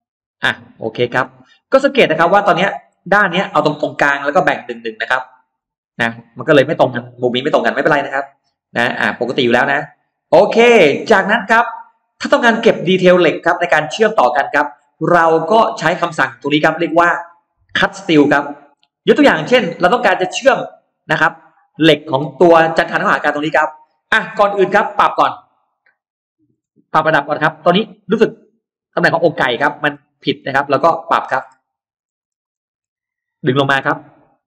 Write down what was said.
โอเคครับก็สังเกตนะครับว่าตอนนี้ด้านนี้เอาตรงกลางแล้วก็แบ่ง1นะครับมันก็เลยไม่ตรงกันมุมนี้ไม่ตรงกันไม่เป็นไรนะครับปกติอยู่แล้วนะโอเคจากนั้นครับถ้าต้องการเก็บดีเทลเหล็กครับในการเชื่อมต่อกันครับเราก็ใช้คำสั่งตัวนี้ครับเรียกว่า cut steel ครับยกตัวอย่างเช่นเราต้องการจะเชื่อมนะครับเหล็กของตัวจันทานเข้าหากันตรงนี้ครับก่อนอื่นครับปรับก่อนปรับระดับก่อนครับตอนนี้รู้สึกตำแหน่งของอกไก่ครับมันผิดนะครับแล้วก็ปรับครับดึงลงมาครับ